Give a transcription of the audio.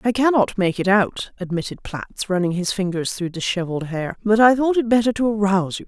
"I cannot make it out," admitted Platts, running his fingers through dishevelled hair, "but I thought it better to arouse you.